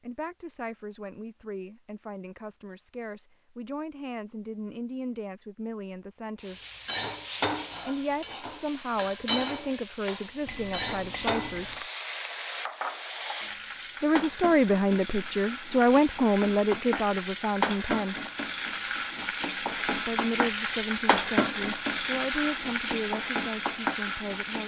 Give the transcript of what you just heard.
And back to Cypher's went we three, and finding customers scarce, we joined hands and did an Indian dance with Milly in the center. And yet, somehow, I could never think of her as existing outside of Cypher's. There was a story behind the picture, so I went home and let it drip out of a fountain pen. By the middle of the 17th century, the library had come to be a recognized teacher in private house.